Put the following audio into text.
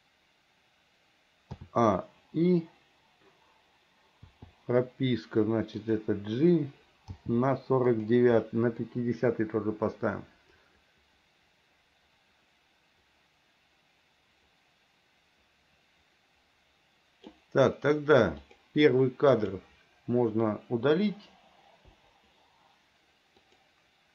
И прописка, значит, это G на 49, на 50 тоже поставим. Так, тогда первый кадр можно удалить.